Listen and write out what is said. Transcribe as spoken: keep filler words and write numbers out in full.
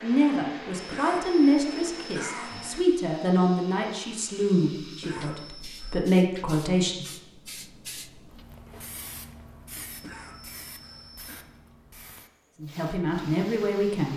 Never was Crichton mistress' kiss sweeter than on the night she slew me, she quoted, but made the quotation. And help him out in every way we can.